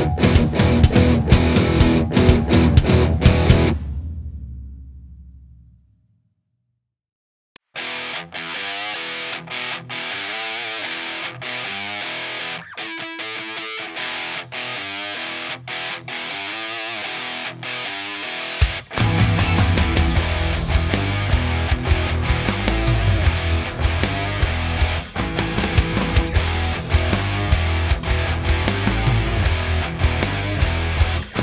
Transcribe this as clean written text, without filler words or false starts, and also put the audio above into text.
(no speech)